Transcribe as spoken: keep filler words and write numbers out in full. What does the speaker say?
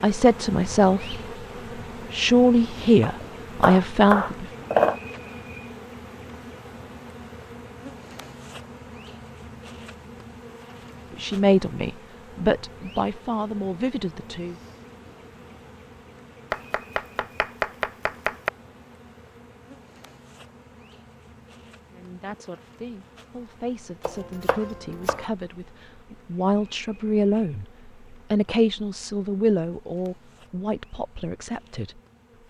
I said to myself, surely here I have found them. She made on me, but by far the more vivid of the two. And that sort of thing. The whole face of the southern declivity was covered with wild shrubbery alone, an occasional silver willow or white poplar excepted.